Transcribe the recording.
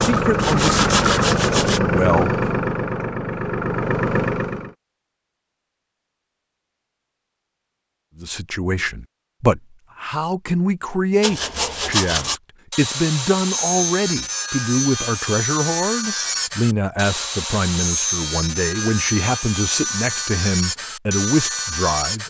Secret on the system. Well... the situation. But how can we create? She asked. It's been done already. To do with our treasure hoard? Lena asked the Prime Minister one day when she happened to sit next to him at a whisk drive